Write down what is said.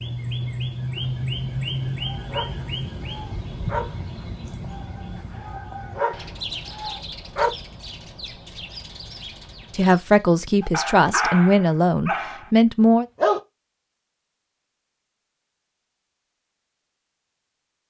To have Freckles keep his trust and win alone meant more